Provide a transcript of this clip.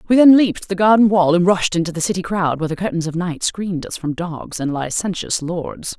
We then leaped the garden wall and rushed into the city crowd where the curtains of night screened us from dogs and licentious lords.